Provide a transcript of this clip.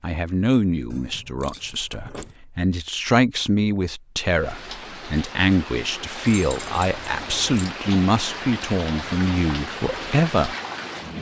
I have known you, Mr. Rochester, and it strikes me with terror and anguish to feel I absolutely must be torn from you for ever.